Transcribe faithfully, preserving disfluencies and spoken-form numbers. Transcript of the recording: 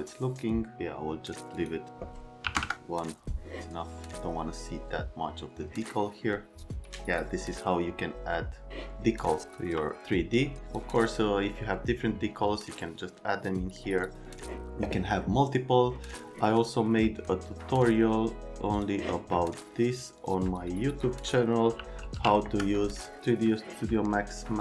It's looking, yeah, I will just leave it one enough. Don't want to see that much of the decal here. Yeah, this is how you can add decals to your three D. Of course, uh, if you have different decals, you can just add them in here. You can have multiple. I also made a tutorial only about this on my YouTube channel, how to use three D Studio Max